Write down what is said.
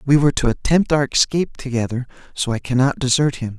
We were to attempt our escape together, so I cannot desert him.